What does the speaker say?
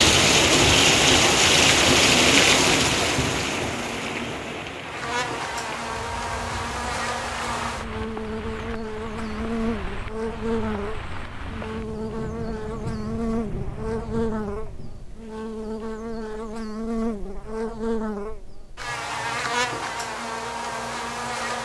(no speech)